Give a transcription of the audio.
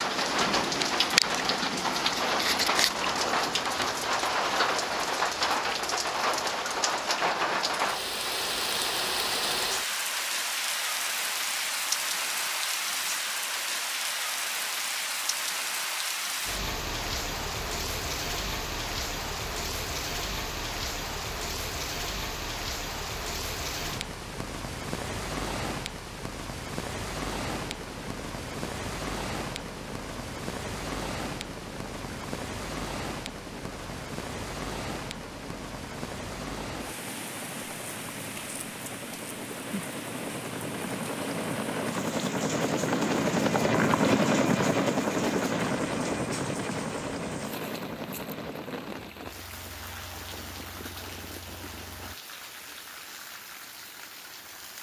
(no speech)